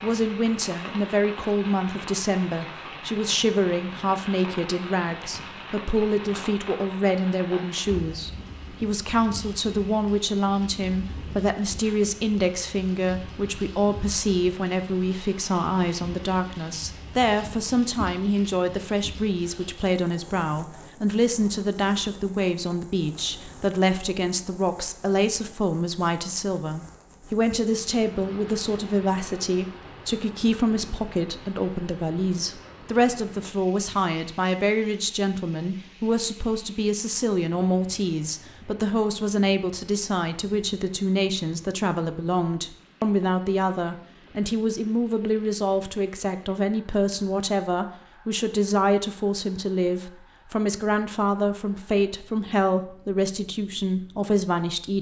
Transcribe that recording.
It was in winter, in the very cold month of December. She was shivering, half naked, in rags. Her poor little feet were all red in their wooden shoes. He was counselled to the one which alarmed him by that mysterious index finger which we all perceive whenever we fix our eyes on the darkness. There, for some time, he enjoyed the fresh breeze which played on his brow, and listened to the dash of the waves on the beach, that left against the rocks a lace of foam as white as silver. He went to this table with a sort of vivacity, took a key from his pocket, and opened the valise. The rest of the floor was hired by a very rich gentleman who was supposed to be a Sicilian or Maltese, but the host was unable to decide to which of the two nations the traveller belonged. One without the other, and he was immovably resolved to exact of any person whatever who should desire to force him to live, from his grandfather, from fate, from hell, the restitution of his vanished Eden.